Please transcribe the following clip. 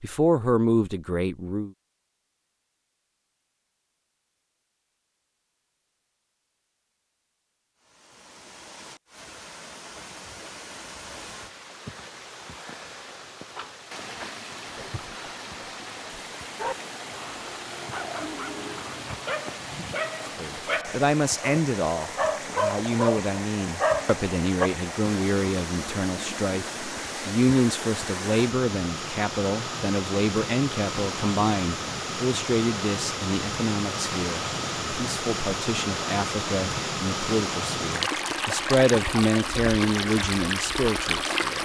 Before her moved a great root. But I must end it all. You know what I mean. Europe, at any rate, had grown weary of internal strife. Unions first of labor, then of capital, then of labor and capital combined, illustrated this in the economic sphere, peaceful partition of Africa in the political sphere, the spread of humanitarian religion in the spiritual sphere.